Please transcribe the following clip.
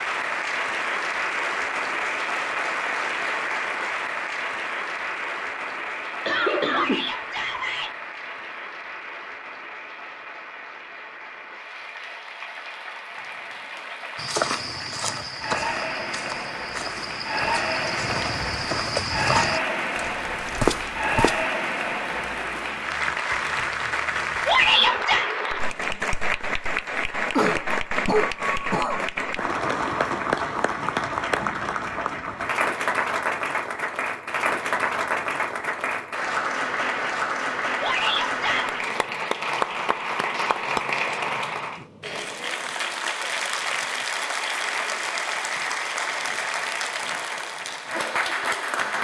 (no speech)